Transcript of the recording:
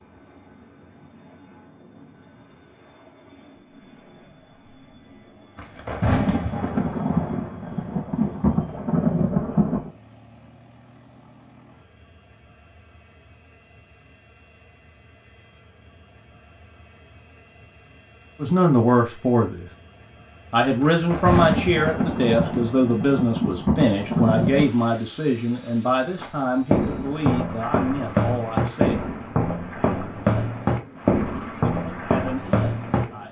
Was none the worse for this. I had risen from my chair at the desk as though the business was finished when I gave my decision, and by this time he could believe that I meant all I said.